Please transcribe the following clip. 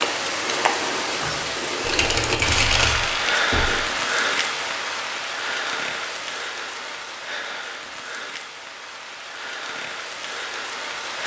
(no speech)